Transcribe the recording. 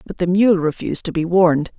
but the mule refused to be warned.